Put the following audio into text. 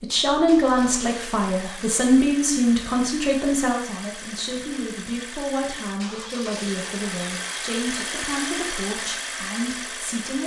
It shone and glanced like fire. The sunbeams seemed to concentrate themselves on it, and certainly the beautiful white hand was the loveliest of the world. Jane took the pan to the porch and, seating